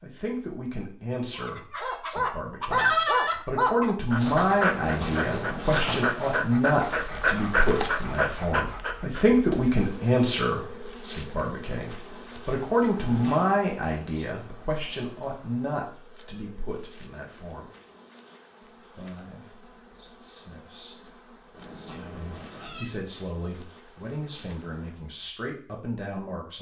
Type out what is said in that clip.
I think that we can answer barbecue. But according to my idea, the question ought not to be put in that form. I think that we can answer, said Barbicane. But according to my idea, the question ought not to be put in that form. 5, 6, 7, he said slowly, wetting his finger and making straight up and down marks